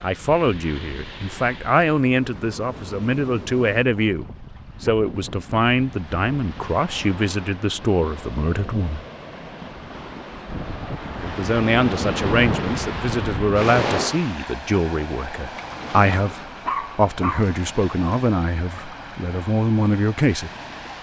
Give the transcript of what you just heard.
I followed you here. In fact, I only entered this office a minute or two ahead of you. So it was to find the diamond cross you visited the store of the murdered woman. It was only under such arrangements that visitors were allowed to see the jewelry worker. I have often heard you spoken of, and I have read of more than one of your cases.